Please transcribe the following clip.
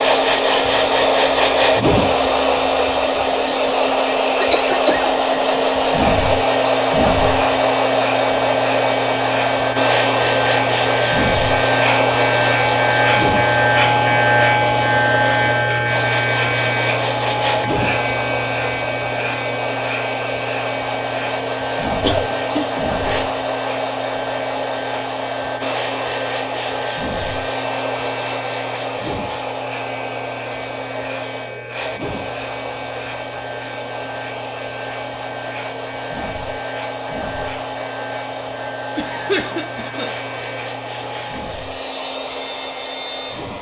(no speech)